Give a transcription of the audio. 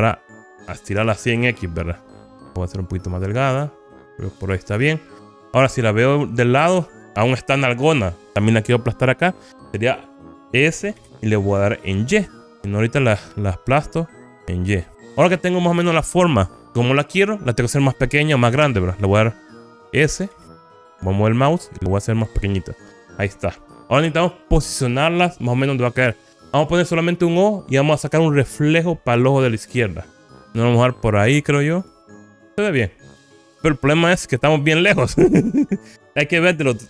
Para estirar la 100X, ¿verdad? Voy a hacer un poquito más delgada. Creo que por ahí está bien. Ahora, si la veo del lado, aún está nalgona. También la quiero aplastar acá. Sería S y le voy a dar en Y. Y no, ahorita la aplasto en Y. Ahora que tengo más o menos la forma como la quiero, la tengo que hacer más pequeña o más grande, ¿verdad? Le voy a dar S. Voy a mover el mouse y lo voy a hacer más pequeñita. Ahí está. Ahora necesitamos posicionarlas más o menos donde va a caer. Vamos a poner solamente un O y vamos a sacar un reflejo para el ojo de la izquierda. Nos vamos a dejar por ahí, creo yo. Se ve bien. Pero el problema es que estamos bien lejos. Hay que ver